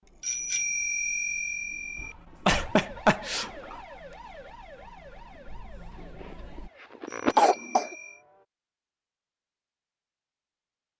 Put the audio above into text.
(no speech)